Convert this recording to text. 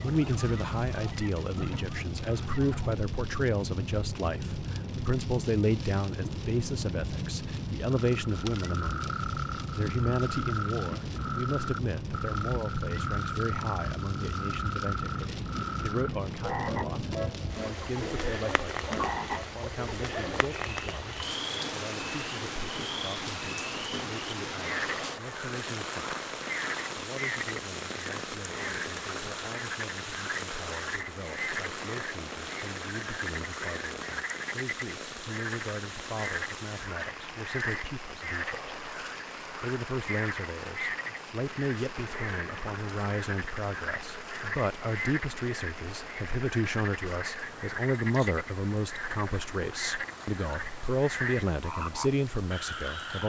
When we consider the high ideal of the Egyptians as proved by their portrayals of a just life, the principles they laid down as the basis of ethics, the elevation of women among them, their humanity in war, we must admit that their moral place ranks very high among the nations of antiquity. They wrote our account of law, on skins prepared by Plato, on account of issues built in flour, and on the pieces of paper soft and deep, making the iron, an explanation of fire. The waters of the Atlantic and North America were all the centers of Eastern power were developed by slow stages from the rude beginnings of barbarism. Those Greeks, whom they regarded as fathers of mathematics, were simply pupils of Egypt. They were the first land surveyors. Light may yet be thrown upon her rise and progress, but our deepest researches have hitherto shown her to us as only the mother of a most accomplished race. The Gulf, pearls from the Atlantic, and obsidian from Mexico have